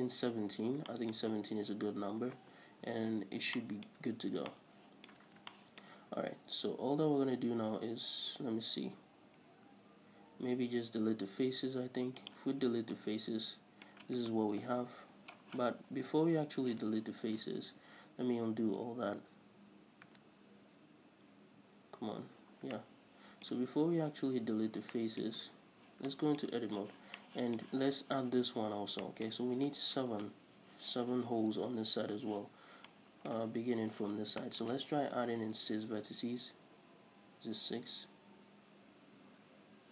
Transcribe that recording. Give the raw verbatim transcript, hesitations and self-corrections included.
seventeen. I think seventeen is a good number, and it should be good to go. Alright, so all that we're going to do now is, let me see, maybe just delete the faces. I think if we delete the faces, this is what we have. But before we actually delete the faces, let me undo all that. Come on, yeah. So before we actually delete the faces, let's go into edit mode and let's add this one also. Okay, so we need seven seven holes on this side as well, uh, beginning from this side. So let's try adding in six vertices. Is it six?